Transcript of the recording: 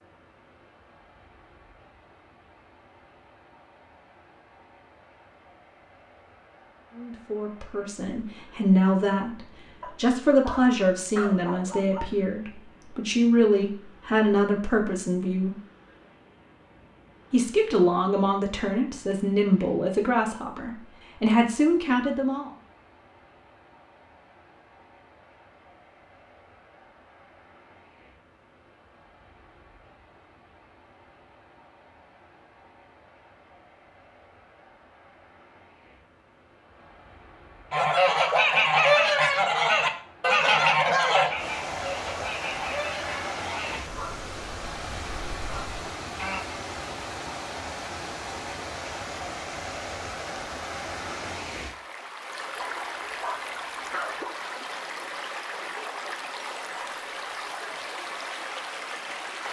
For person, and now that, just for the pleasure of seeing them as they appeared, but she really had another purpose in view. He skipped along among the turnips as nimble as a grasshopper, and had soon counted them all.